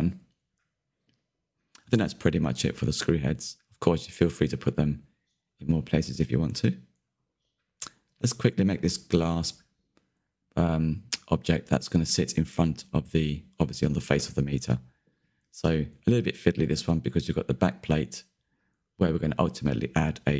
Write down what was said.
I think that's pretty much it for the screw heads. Of course, you feel free to put them in more places if you want to. Let's quickly make this glass object that's going to sit in front of the, obviously on the face of the meter. So a little bit fiddly this one, because you've got the back plate where we're going to ultimately add a